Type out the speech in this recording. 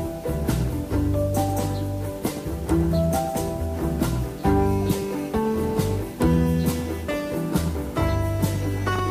(no speech)